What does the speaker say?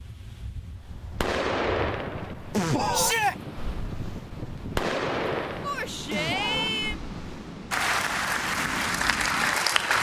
Shit! For shame!